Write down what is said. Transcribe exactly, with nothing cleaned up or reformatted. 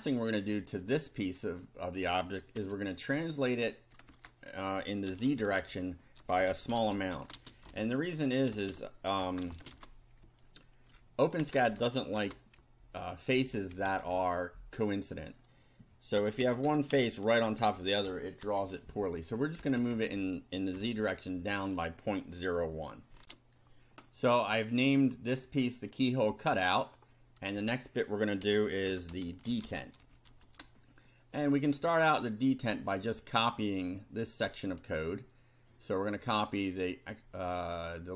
thing we're going to do to this piece of, of the object is we're going to translate it uh, in the Z direction by a small amount. And the reason is, is um, OpenSCAD doesn't like uh, faces that are coincident. So if you have one face right on top of the other, it draws it poorly. So we're just going to move it in, in the Z direction down by zero point zero one. So I've named this piece the keyhole cutout, and the next bit we're going to do is the detent. And we can start out the detent by just copying this section of code. So we're going to copy the, uh, the